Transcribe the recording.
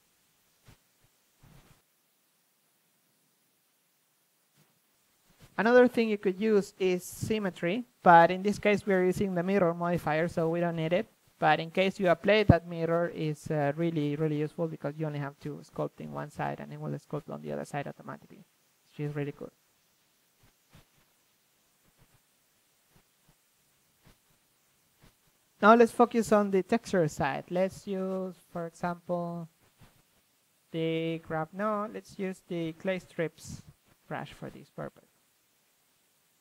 Another thing you could use is symmetry, but in this case we're using the mirror modifier, so we don't need it. But in case you apply that mirror, is really useful because you only have to sculpt in one side and it will sculpt on the other side automatically, which is really good. Now let's focus on the texture side. Let's use, for example, the graph. No, let's use the clay strips brush for this purpose.